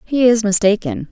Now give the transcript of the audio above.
He is mistaken.